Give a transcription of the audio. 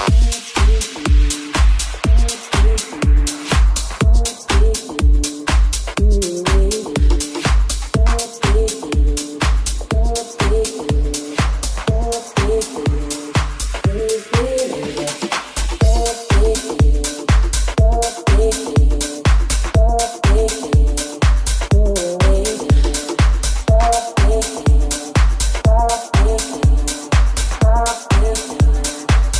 (no speech)